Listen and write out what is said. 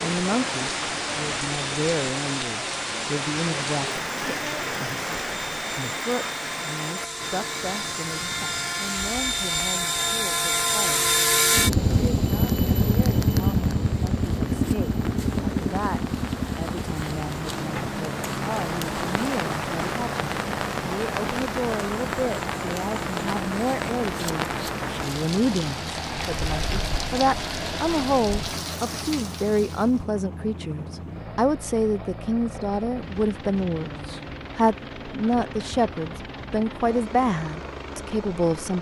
And the monkey was now very angry with the end of the foot, and he stuck back in his back. And then came home with tears of fire. He did not dare to tell him the monkey had escaped. After that, every time the man heard the monkey go to the car, he would come near and try to catch him. He would open the door a little bit so the eyes can have more air to breathe. "You will need him," said the monkey. For that, on the whole, of two very unpleasant creatures, I would say that the king's daughter would have been the worst, had not the shepherds been quite as bad, as capable of some